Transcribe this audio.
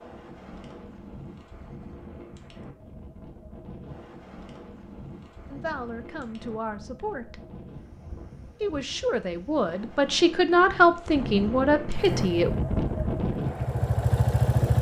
Valor come to our support. She was sure they would, but she could not help thinking what a pity it